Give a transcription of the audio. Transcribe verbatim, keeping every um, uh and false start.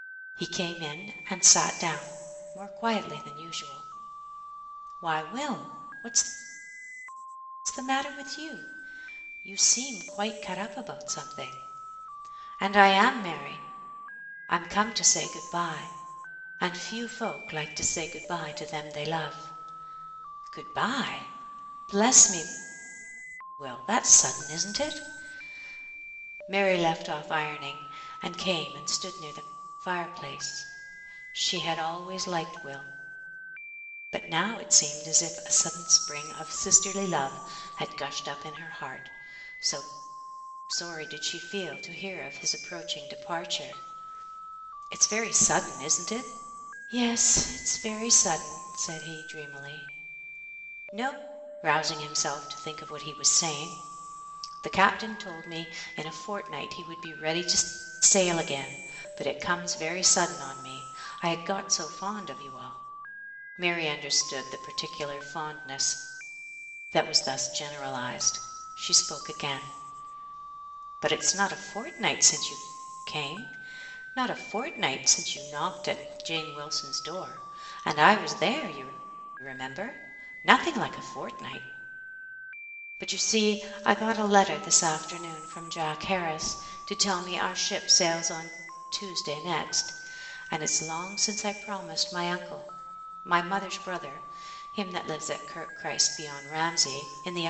He came in and sat down, more quietly than usual. "Why, Will, what's the matter with you? You seem quite cut up about something." "And I am, Mary. I'm come to say good bye, and few folk like to say good bye to them they love." "Good bye? Bless me, Will, that's sudden, isn't it?" Mary left off ironing, and came and stood near the fireplace. She had always liked Will, but now it seemed as if a sudden spring of sisterly love had gushed up in her heart, so sorry did she feel to hear of his approaching departure. "It's very sudden, isn't it?" "Yes, it's very sudden," said he dreamily. "No," rousing himself to think of what he was saying. "The captain told me in a fortnight he would be ready to sail again, but it comes very sudden on me. I had got so fond of you all." Mary understood the particular fondness that was thus generalized. She spoke again. "But it's not a fortnight since you came, not a fortnight since you knocked at Jane Wilson's door, and I was there, you remember. Nothing like a fortnight. But you see, I got a letter this afternoon from Jack Harris to tell me our ship sails on Tuesday next, and it's long since I promised my uncle, my mother's brother, him that lives at Kirk Christ beyond Ramsay, in the